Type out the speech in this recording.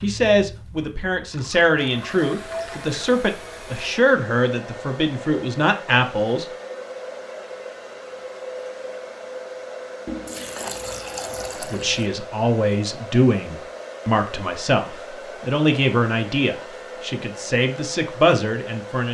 He says, with apparent sincerity and truth, that the serpent assured her that the forbidden fruit was not apples, which she is always doing. Mark to myself. It only gave her an idea. She could save the sick buzzard and furnish